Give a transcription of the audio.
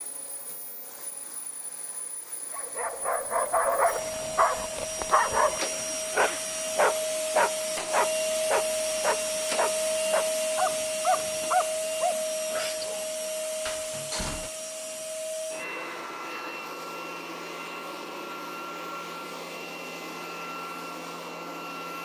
(no speech)